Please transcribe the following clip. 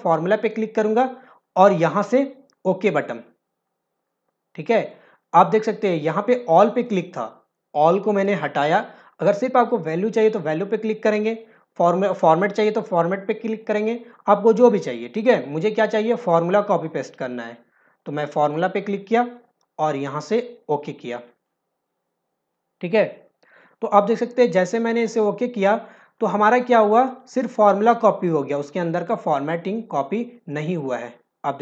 Formula पे click करूंगा और यहां से ओके बटन। ठीक है, आप देख सकते हैं यहां पे ऑल पे क्लिक था, ऑल को मैंने हटाया। अगर सिर्फ आपको वैल्यू चाहिए तो वैल्यू पे क्लिक करेंगे, फॉर्मेट चाहिए तो फॉर्मेट पे क्लिक करेंगे, आपको जो भी चाहिए। ठीक है, मुझे क्या चाहिए, फॉर्मूला कॉपी पेस्ट करना है, तो मैं फॉर्मूला पे क्लिक किया और यहां से ओके किया। ठीक है, तो आप देख सकते हैं जैसे मैंने इसे ओके किया तो हमारा क्या हुआ, सिर्फ फॉर्मूला कॉपी हो गया, उसके अंदर का फॉर्मेटिंग कॉपी नहीं हुआ है।